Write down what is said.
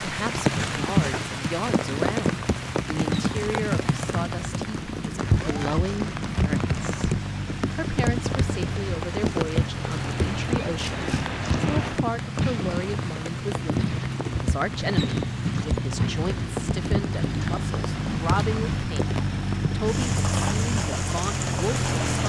perhaps for yards and yards around. The interior of the sawdust heap was a glowing paradise. Her parents were safely over their voyage on the wintry ocean, so a part of her worry of moment was lifted. His archenemy, with his joints stiffened and muscles throbbing with pain, Toby had seen the gaunt wolf